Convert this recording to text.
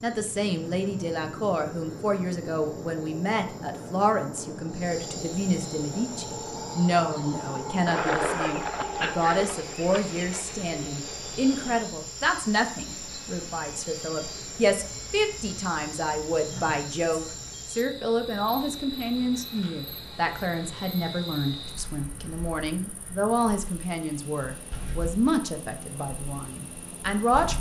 Not the same Lady Delacour whom 4 years ago when we met at Florence you compared to the Venus de Medici. No, it cannot be the same. A goddess of 4 years standing. Incredible. That's nothing, replied Sir Philip. Yes, 50 times I would, by Jove. Sir Philip and all his companions knew that Clarence had never learned to swim. In the morning, though all his companions was much affected by the wine, and Rochfort